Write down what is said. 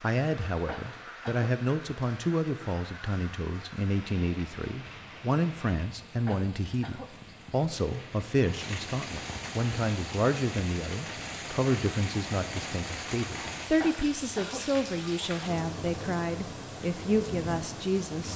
I add, however, that I have notes upon 2 other falls of tiny toads in 1883, one in France and one in Tahiti. Also, a fish in Scotland. One kind is larger than the other, color differences not distinctly stated. 30 pieces of silver you shall have, they cried, if you give us Jesus.